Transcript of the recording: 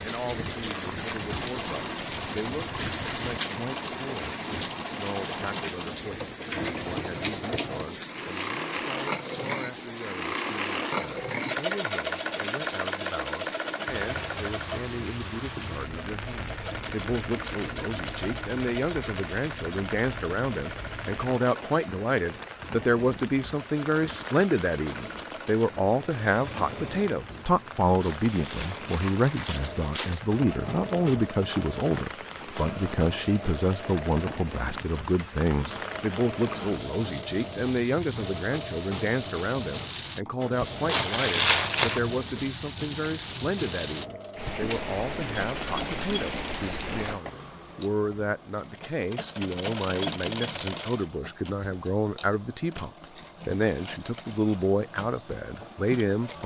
and all the teams reported reports of it. They looked like white toys, and all the tackles under play. One had these mitts on, and one followed far after the other with teammates behind. Hand in hand, they went out of the bower, and they were standing in the beautiful garden of their home. They both looked so rosy-cheeked, and the youngest of the grandchildren danced around them and called out, quite delighted, that there was to be something very splendid that evening. They were all to have hot potatoes. Tot followed obediently, for he recognized Dot as the leader, not only because she was older, but because she possessed the wonderful basket of good things. They both looked so rosy-cheeked, and the youngest of the grandchildren danced around them and called out, quite delighted, that there was to be something very splendid that evening. They were all to have hot potatoes. The reality. Were that not the case, my magnificent elderbush could not have grown out of the teapot. And then she took the little boy out of bed, laid him